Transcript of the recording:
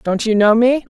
Don't you know me?